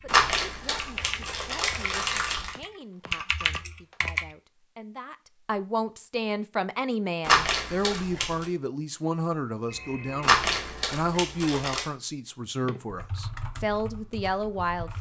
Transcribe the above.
But she threatened to strike me with this cane, Captain, he cried out, and that I won't stand from any man. There will be a party of at least 100 of us go down with you, and I hope you will have front seats reserved for us. Filled with the yellow wildflower